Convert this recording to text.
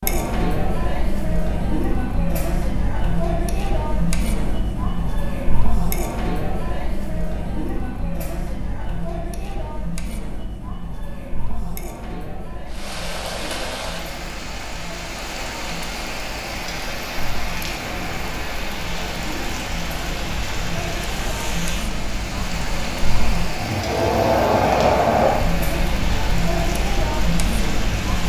(no speech)